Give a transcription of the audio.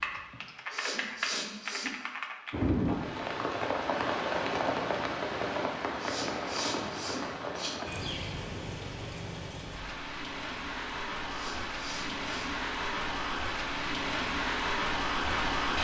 (no speech)